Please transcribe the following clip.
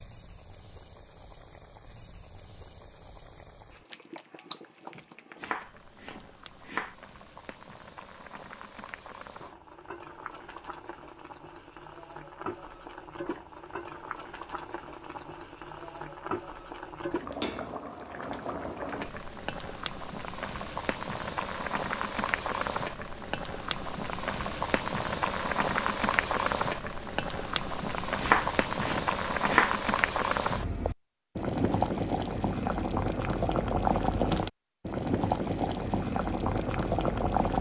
(no speech)